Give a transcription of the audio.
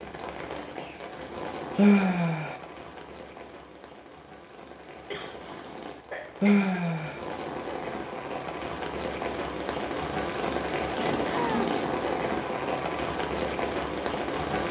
(no speech)